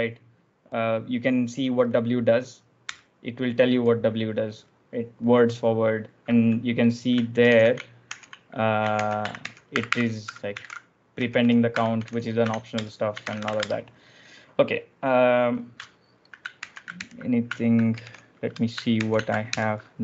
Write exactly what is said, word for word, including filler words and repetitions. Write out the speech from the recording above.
right? Uh, you can see what W does. It will tell you what W does, right? Words forward, and you can see there uh, it is like prepending the count, which is an optional stuff and all of that. Okay. Um, anything? Let me see what I have.